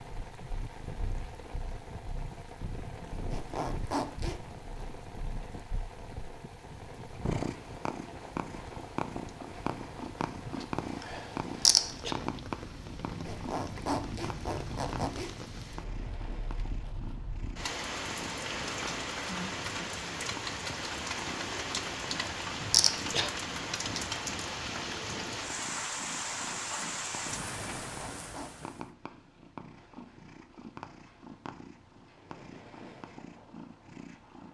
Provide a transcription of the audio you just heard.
(no speech)